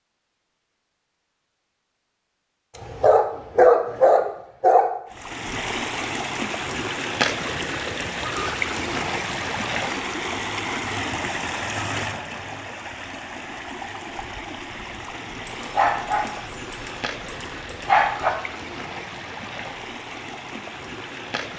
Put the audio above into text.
(no speech)